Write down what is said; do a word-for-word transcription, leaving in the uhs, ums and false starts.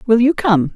Will you come?